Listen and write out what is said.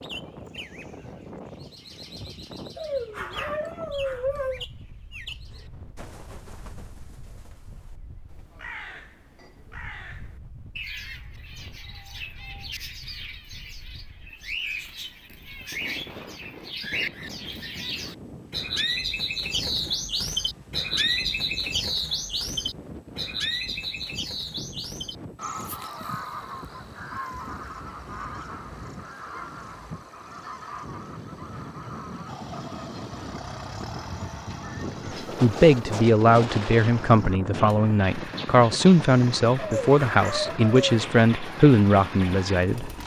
He begged to be allowed to bear him company the following night. Karl soon found himself before the house in which his friend Höllenrachen resided.